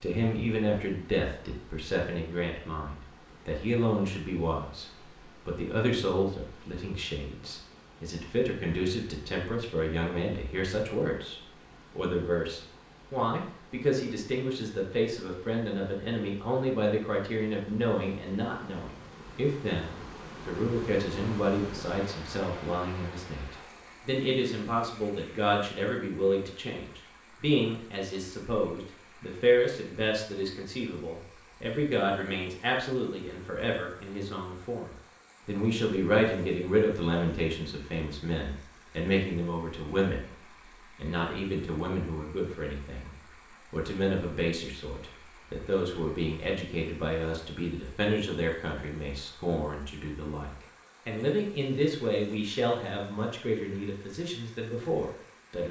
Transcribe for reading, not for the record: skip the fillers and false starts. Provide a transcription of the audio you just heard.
To him even after death did Persephone grant mind, that he alone should be wise; but the other souls are flitting shades. Is it fit or conducive to temperance for a young man to hear such words? Or the verse, Why? Because he distinguishes the face of a friend and of an enemy only by the criterion of knowing and not knowing. If then the ruler catches anybody besides himself lying in the state, then it is impossible that God should ever be willing to change. Being, as is supposed, the fairest and best that is conceivable, every God remains absolutely and forever in his own form. Then we shall be right in getting rid of the lamentations of famous men, and making them over to women, and not even to women who are good for anything, or to men of a baser sort, that those who are being educated by us to be the defenders of their country may scorn to do the like. And living in this way we shall have much greater need of physicians than before, better